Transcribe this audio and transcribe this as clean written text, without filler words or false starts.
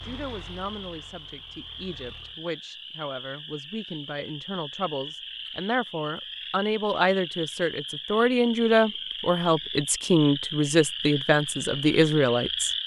Judah was nominally subject to Egypt, which, however, was weakened by internal troubles, and therefore unable either to assert its authority in Judah or help its king to resist the advances of the Israelites.